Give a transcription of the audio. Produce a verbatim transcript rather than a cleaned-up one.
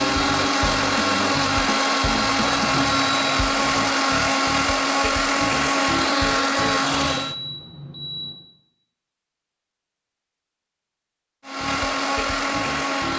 (no speech)